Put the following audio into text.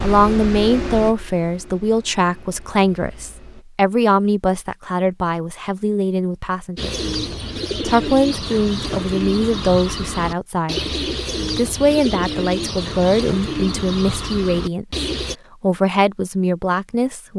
Along the main thoroughfares, the wheel track was clangorous. Every omnibus that clattered by was heavily laden with passengers. Tarpaulins boomed over the knees of those who sat outside. This way and that, the lights were blurred into a misty radiance. Overhead was mere blackness,